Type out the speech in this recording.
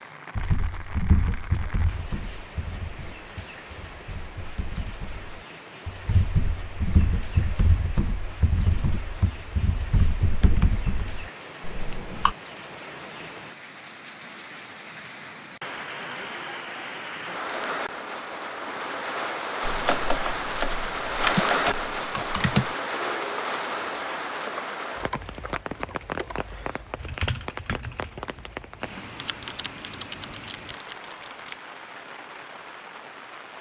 (no speech)